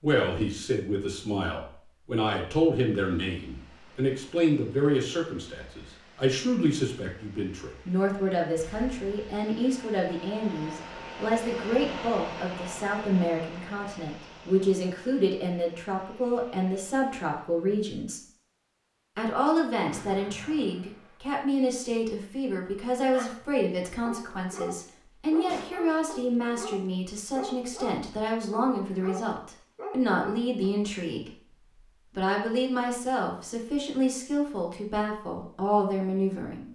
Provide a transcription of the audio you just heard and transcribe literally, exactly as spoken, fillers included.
"Well," he said with a smile, when I had told him their name and explained the various circumstances, "I shrewdly suspect you've been tricked. Northward of this country and eastward of the Andes lies the great bulk of the South American continent, which is included in the tropical and the subtropical regions. At all events, that intrigue kept me in a state of fever because I was afraid of its consequences, and yet curiosity mastered me to such an extent that I was longing for the result, and not lead the intrigue. But I believe myself sufficiently skillful to baffle all their maneuvering.